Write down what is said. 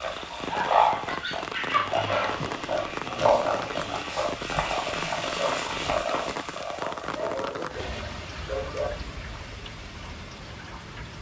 (no speech)